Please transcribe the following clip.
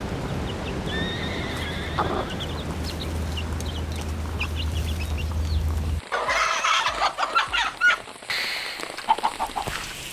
(no speech)